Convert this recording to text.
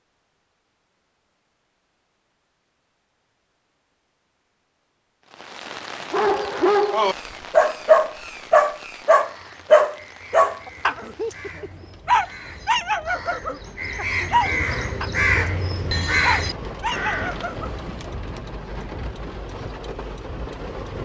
Oh,